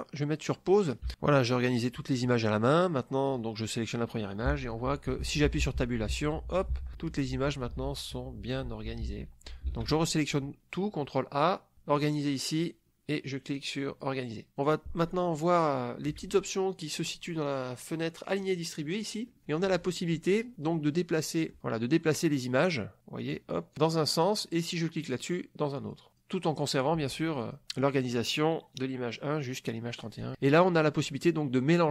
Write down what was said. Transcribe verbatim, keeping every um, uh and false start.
Je vais mettre sur pause. Voilà, j'ai organisé toutes les images à la main. Maintenant, donc je sélectionne la première image et on voit que si j'appuie sur tabulation, hop, toutes les images maintenant sont bien organisées. Donc je resélectionne tout, contrôle A, organiser ici, et je clique sur organiser. On va maintenant voir les petites options qui se situent dans la fenêtre aligner et distribuer ici. Et on a la possibilité donc de déplacer, voilà, de déplacer les images, vous voyez, hop, dans un sens, et si je clique là-dessus, dans un autre. Tout en conservant bien sûr l'organisation de l'image un jusqu'à l'image trente et un. Et là on a la possibilité donc de mélanger